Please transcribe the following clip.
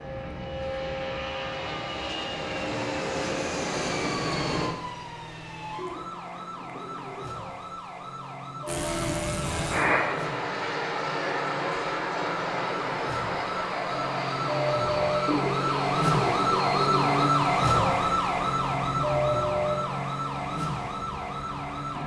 (no speech)